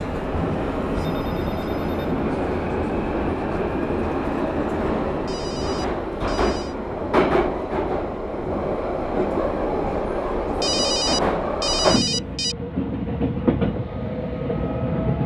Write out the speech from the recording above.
(no speech)